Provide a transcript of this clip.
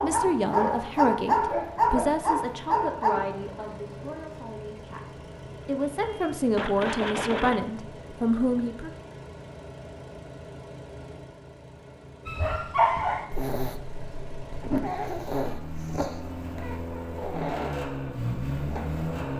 Mr. Young of Harrogate possesses a chocolate variety of the Royal Siamese cat. It was sent from Singapore to Mr. Brennand, from whom he purchased.